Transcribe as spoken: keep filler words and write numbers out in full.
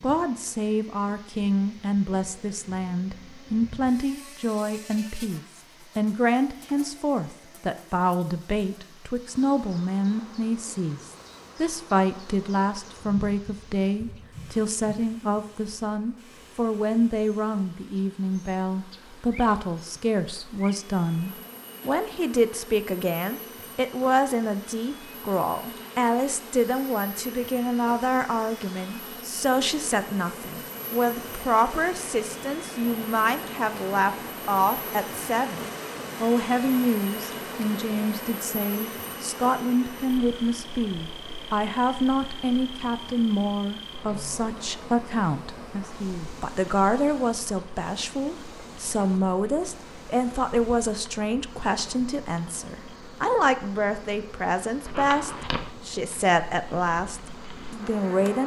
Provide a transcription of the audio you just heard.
God save our King, and bless this land in plenty, joy, and peace, and grant henceforth that foul debate twixt noble men may cease. This fight did last from break of day till setting of the sun, for when they rung the evening bell, the battle scarce was done. When he did speak again, it was in a deep growl. Alice didn't want to begin another argument, so she said nothing. With proper assistance, you might have left off at seven. Oh, heavy news, King James did say, Scotland can witness be. I have not any captain more of such account as he. But the Garter was so bashful, so modest, and thought it was a strange question to answer. I like birthday presents best, she said at last. Then Raiden